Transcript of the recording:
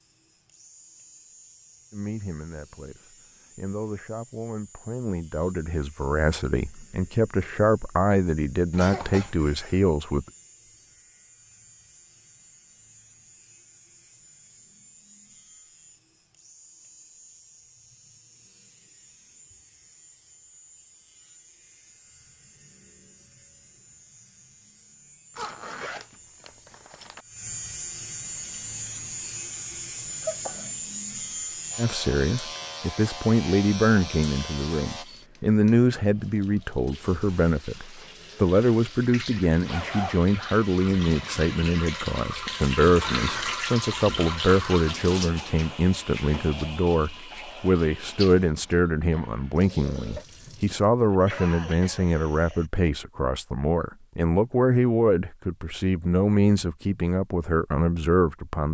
to meet him in that place, and though the shopwoman plainly doubted his veracity, and kept a sharp eye that he did not take to his heels with half serious. At this point Lady Byrne came into the room, and the news had to be retold for her benefit. The letter was produced again, and she joined heartily in the excitement it had caused. Embarrassment, since a couple of barefooted children came instantly to the door, where they stood and stared at him unblinkingly. He saw the Russian advancing at a rapid pace across the moor, and look where he would, could perceive no means of keeping up with her unobserved upon